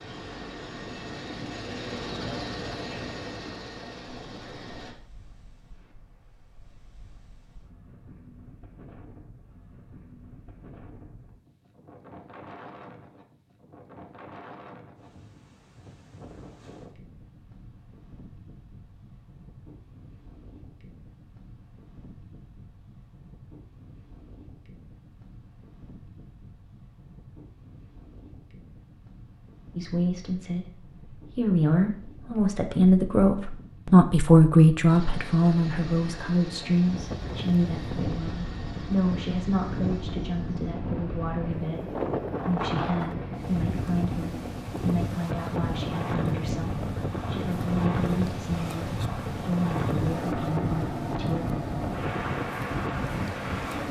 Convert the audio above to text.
His waist and said, "Here we are, almost at the end of the grove." Not before a great drop had fallen on her rose-colored strings. She knew that very well. No, she has not courage to jump into that cold watery bed. And if she had, he might find her. He might find out why she had found herself. She felt the need to leave his name. She wanted to live again.